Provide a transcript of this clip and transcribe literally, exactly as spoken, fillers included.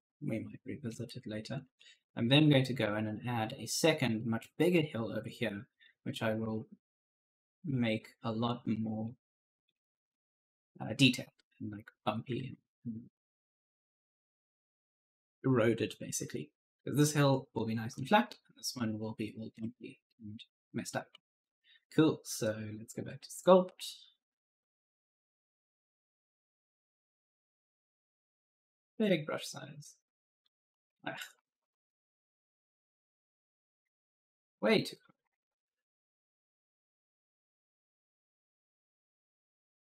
We might revisit it later. I'm then going to go in and add a second, much bigger hill over here, which I will make a lot more uh, detailed and like bumpy and eroded, basically. Because this hill will be nice and flat, and this one will be all bumpy and messed up. Cool, so let's go back to Sculpt. Big brush size. Ah. Way too.